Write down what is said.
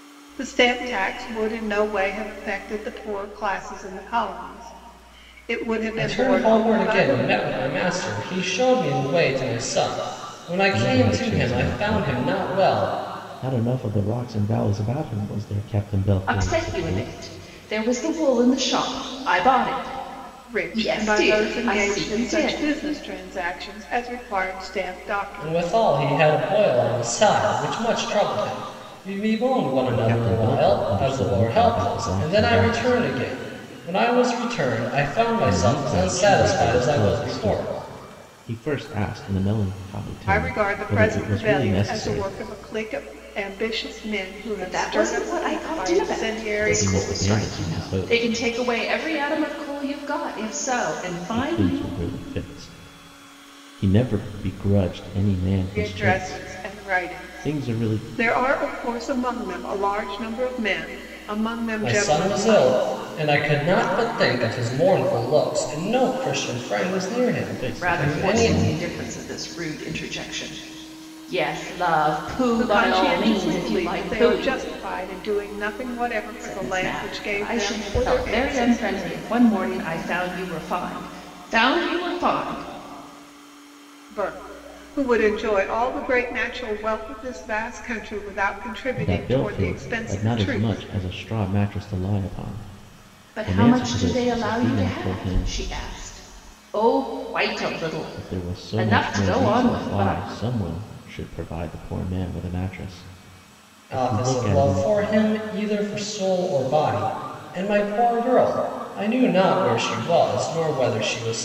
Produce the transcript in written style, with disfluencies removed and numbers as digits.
The stamp tax would in no way have affected the poorer classes in the colonies. It would have been I turned homeward again and met with my master. He showed me the way to my son. When I came to him, I found him not well. Not enough of the rocks and valleys about him, was there, Captain Belfield? Upset you a bit. There was the wool in the shop. I bought it. Rich, yes, and by those engaged in such business transactions as required stamped documents. And withal, he had a boil on his side, which much troubled him. We bemoaned one another a while, as the Lord helped us, and then I returned again. When I was returned, I found myself as unsatisfied as I was before. He first asked in a melancholy tone. I regard the present rebellion as the work of a clique of ambitious men who have stirred up what I talked to you about. They can take away every atom of coal you've got, if so, and find you. He never begrudged any man his addresses and writings. Things are really. There are, of course, among them a large number of men. Among them, my son was ill, and I could not but think of his mournful looks, and no Christian friend was near him. Rather forcing the indifference of this rude interjection. Yes, love, pooh by all means if you like pooh. They are justified in doing nothing whatever for the land which gave them. I should have felt very unfriendly if one morning I found you refined. Burke, who would enjoy all the great natural wealth of this vast country without contributing toward the expense of the truth. Not as much as a straw mattress to lie upon. But how much do they allow you to have? She asked. Oh, quite a little. Enough to go on with, but someone should provide the poor man with a mattress. Office of love for him, either for soul or body. And my poor girl, I knew not where she was, nor whether she was